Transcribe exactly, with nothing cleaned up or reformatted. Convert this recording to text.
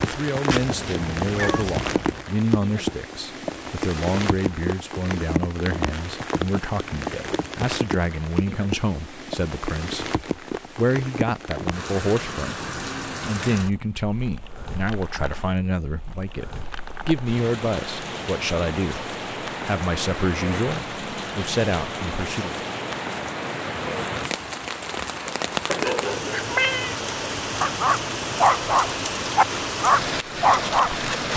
The three old men stood in the middle of the lawn, leaning on their sticks, with their long grey beards flowing down over their hands, and were talking together. "Ask the dragon when he comes home," said the prince, "where he got that wonderful horse from, and then you can tell me, and I will try to find another like it. Give me your advice. What shall I do? Have my supper as usual, or set out in pursuit of it?"